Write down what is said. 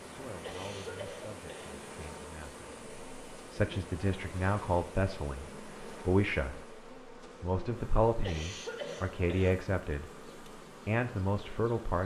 such as the district now called Thessaly, Boeotia, most of the Peloponnese, Arcadia excepted, and the most fertile part